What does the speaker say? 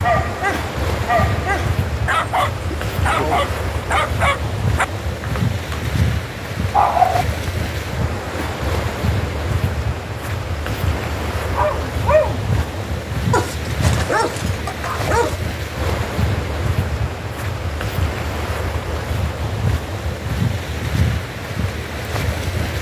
(no speech)